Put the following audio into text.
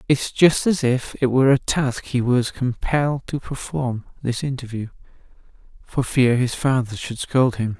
It's just as if it were a task he was compelled to perform, this interview, for fear his father should scold him.